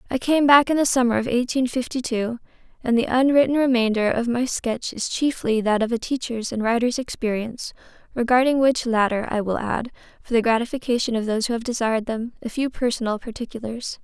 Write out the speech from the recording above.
I came back in the summer of 1852, and the unwritten remainder of my sketch is chiefly that of a teacher's and writer's experience, regarding which latter I will add, for the gratification of those who have desired them, a few personal particulars.